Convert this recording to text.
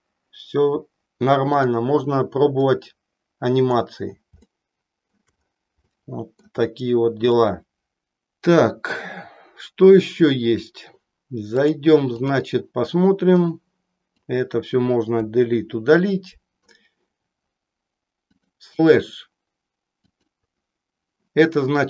Все нормально. Можно пробовать анимации. Вот такие вот дела. Так, что еще есть? Зайдем, значит, посмотрим. Это все можно delete, удалить. Слэш. Это значит